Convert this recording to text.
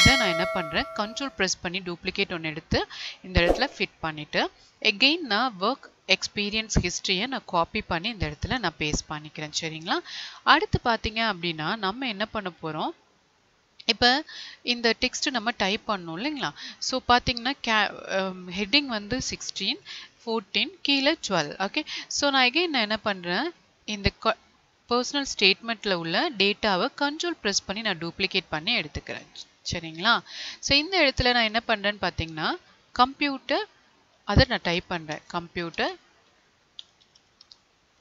Then நான் என்ன பண்றேன் control press பண்ணி duplicate ஒன்னு எடுத்து இந்த இடத்துல fit பண்ணிட்டு again நான் work experience history நான் copy பண்ணி இந்த இடத்துல நான் paste பண்ணிக்கிறேன் சரிங்களா அடுத்து பாத்தீங்க அப்படினா நம்ம என்ன பண்ண போறோம் இப்ப இந்த டெக்ஸ்ட் நம்ம டைப் பண்ணனும் இல்லீங்களா சோ பாத்தீங்கன்னா heading வந்து 16 14 கீழ 12 okay so நான் again நான் என்ன பண்றேன் இந்த personal statementல உள்ள டேட்டாவை control press பண்ணி நான் duplicate பண்ணி எடுத்துக்கிறேன் சரிங்களா சோ இந்த இடத்துல நான் என்ன பண்றேன்னு பாத்தீங்கன்னா computer அத நான் டைப் பண்றேன் computer